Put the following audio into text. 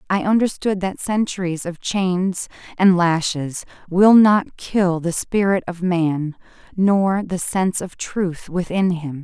I understood that centuries of chains and lashes will not kill the spirit of man, nor the sense of truth within him.